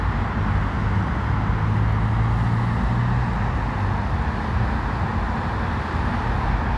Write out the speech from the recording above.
(no speech)